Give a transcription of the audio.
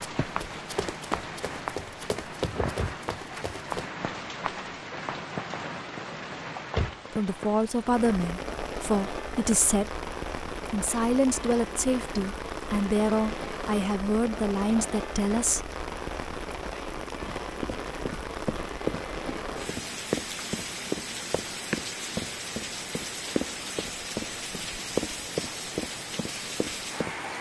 From the faults of other men, for it is said, "In silence dwelleth safety," and thereon I have heard the lines that tell us,